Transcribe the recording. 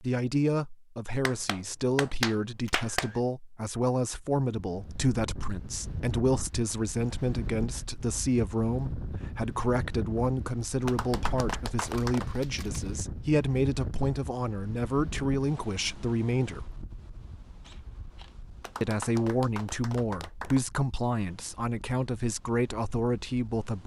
The idea of heresy still appeared detestable as well as formidable to that prince, and whilst his resentment against the See of Rome had corrected one considerable part of his early prejudices, he had made it a point of honor never to relinquish the remainder. It as a warning to more, whose compliance, on account of his great authority both abroad